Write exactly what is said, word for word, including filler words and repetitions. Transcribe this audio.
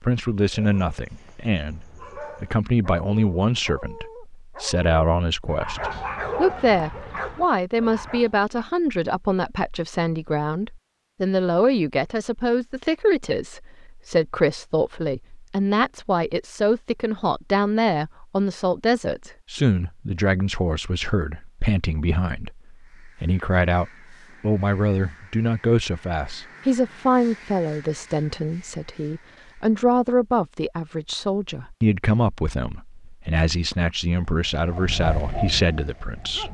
Prince would listen to nothing, and, accompanied by only one servant, set out on his quest. Look there! Why, there must be about a hundred up on that patch of sandy ground. Then the lower you get, I suppose, the thicker it is, said Chris thoughtfully. And that's why it's so thick and hot down there on the salt desert. Soon the dragon's horse was heard panting behind, and he cried out, "Oh, my brother, do not go so fast." "He's a fine fellow, this Denton," said he, "and rather above the average soldier." He had come up with him, and as he snatched the Empress out of her saddle, he said to the prince,